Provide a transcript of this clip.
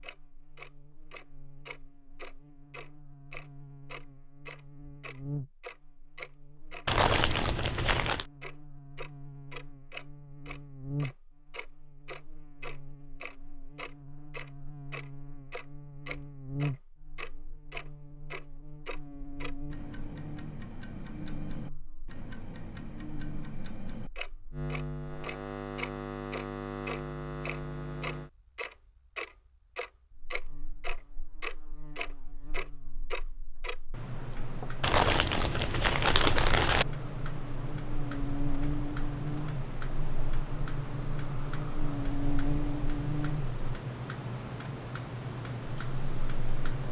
(no speech)